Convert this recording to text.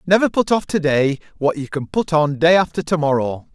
Never put off today what you can put on day after tomorrow.